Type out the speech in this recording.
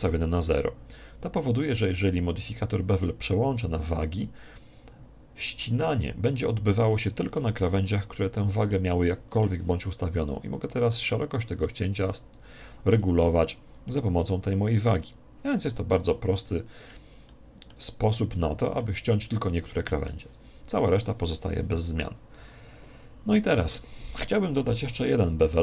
ustawione na 0. To powoduje, że jeżeli modyfikator bevel przełącza na wagi, ścinanie będzie odbywało się tylko na krawędziach, które tę wagę miały jakkolwiek bądź ustawioną i mogę teraz szerokość tego ścięcia regulować za pomocą tej mojej wagi. A więc jest to bardzo prosty sposób na to, aby ściąć tylko niektóre krawędzie. Cała reszta pozostaje bez zmian. No i teraz chciałbym dodać jeszcze jeden bevel,